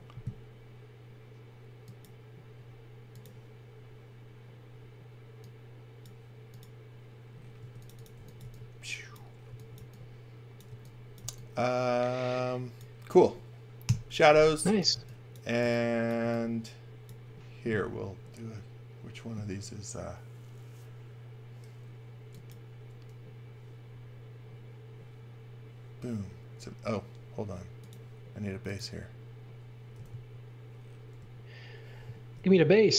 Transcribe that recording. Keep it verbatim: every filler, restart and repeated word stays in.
Um, cool. Shadows. Nice. And here we'll do it. Which one of these is uh boom. So, oh, hold on. I need a base here. Give me the base.